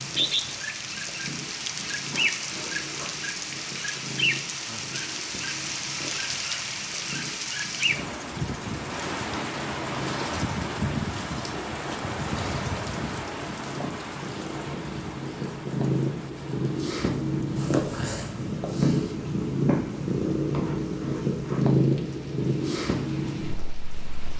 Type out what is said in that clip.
(no speech)